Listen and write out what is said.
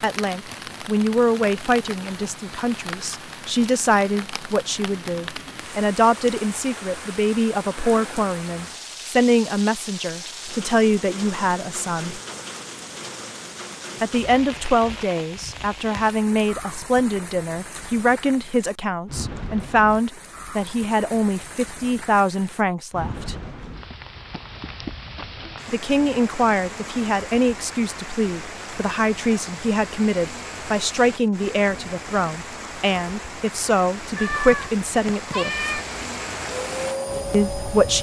At length, when you were away fighting in distant countries, she decided what she would do, and adopted in secret the baby of a poor quarryman, sending a messenger to tell you that you had a son. At the end of 12 days, after having made a splendid dinner, he reckoned his accounts and found that he had only 50,000 francs left. The king inquired if he had any excuse to plead for the high treason he had committed by striking the heir to the throne, and, if so, to be quick in setting it forth. What she